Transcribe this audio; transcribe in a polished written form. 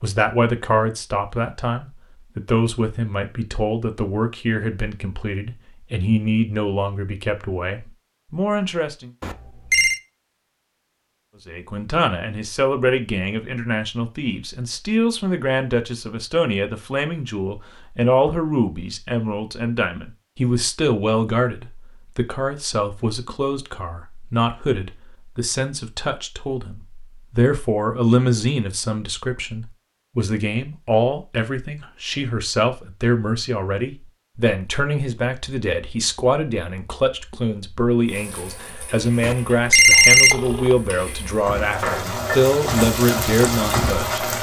Was that why the car had stopped that time? That those with him might be told that the work here had been completed and he need no longer be kept away? More interesting. Jose Quintana and his celebrated gang of international thieves, and steals from the Grand Duchess of Estonia the flaming jewel and all her rubies, emeralds, and diamond. He was still well guarded. The car itself was a closed car, not hooded. The sense of touch told him. Therefore, a limousine of some description. Was the game, everything, she herself at their mercy already? Then, turning his back to the dead, he squatted down and clutched Clune's burly ankles as a man grasped the handles of a wheelbarrow to draw it after him. Still, Leverett dared not budge.